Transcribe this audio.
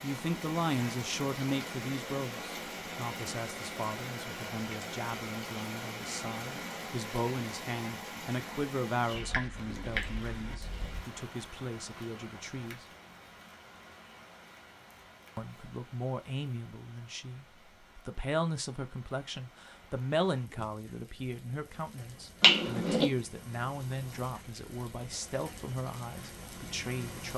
You think the lions is sure to make for these groves? Malchus asked his father, as with a bundle of javelins lying by his side, his bow in his hand, and a quiver of arrows hung from his belt in readiness, he took his place at the edge of the trees. One could look more amiable than she. The paleness of her complexion, the melancholy that appeared in her countenance, and the tears that now and then dropped, as it were by stealth from her eyes, betrayed the trouble